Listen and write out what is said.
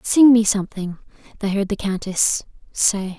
"Sing me something," they heard the Countess say.